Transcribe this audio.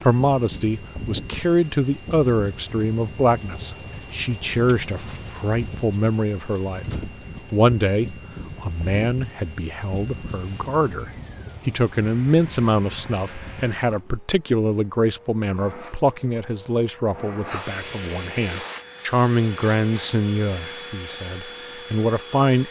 Her modesty was carried to the other extreme of blackness. She cherished a frightful memory of her life. One day a man had beheld her garter. He took an immense amount of snuff, and had a particularly graceful manner of plucking at his lace ruffle with the back of one hand. "Charming grand seigneur," he said, "and what a fine